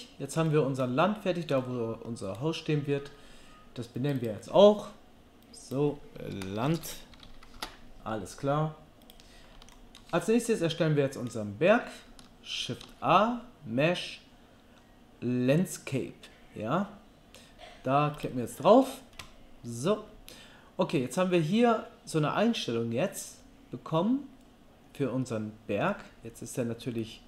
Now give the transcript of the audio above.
Jetzt haben wir unser Land fertig, da wo unser Haus stehen wird. Das benennen wir jetzt auch. So, Land. Alles klar. Als nächstes erstellen wir jetzt unseren Berg. Shift A, Mesh, Landscape. Ja, da klicken wir jetzt drauf. So. Okay, jetzt haben wir hier so eine Einstellung jetzt bekommen für unseren Berg. Jetzt ist er natürlich